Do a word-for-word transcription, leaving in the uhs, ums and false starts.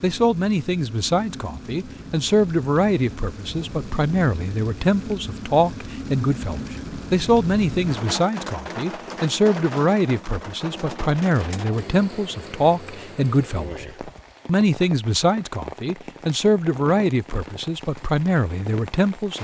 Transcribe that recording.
They sold many things besides coffee, and served a variety of purposes, but primarily they were temples of talk and good fellowship. They sold many things besides coffee, and served a variety of purposes, but primarily they were temples of talk and good fellowship. Many things besides coffee, and served a variety of purposes, but primarily they were temples